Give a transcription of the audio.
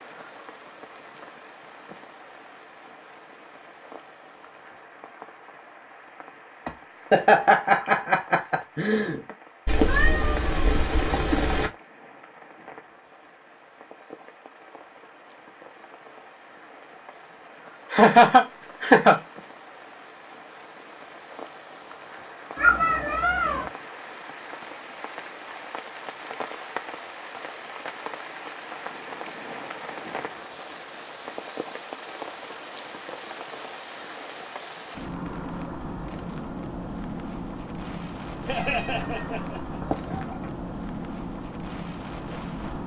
(no speech)